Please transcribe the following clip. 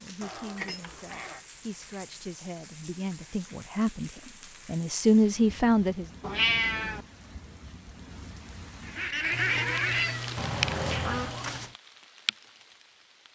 He came to himself. He scratched his head and began to think what happened to him. And as soon as he found that his